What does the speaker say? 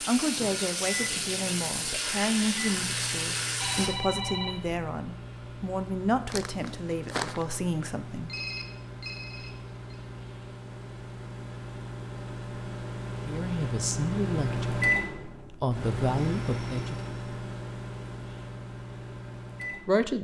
Uncle JJ waited to hear no more, but carrying me to the music stool and depositing me thereon, warned me not to attempt to leave it before singing something. Here I have a single lecture on the value of education. Write it